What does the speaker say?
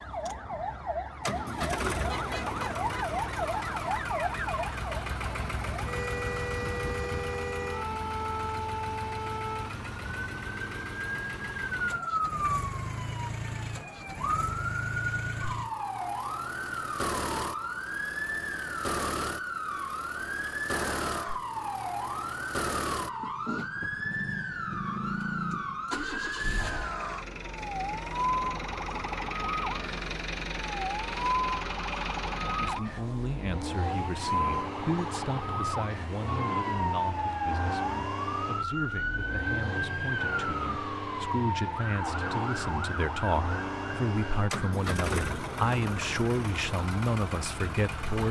Hewitt stopped beside one little knot of businessmen. Observing that the hand was pointed to them, Scrooge advanced to listen to their talk. "For we part from one another, I am sure we shall none of us forget poor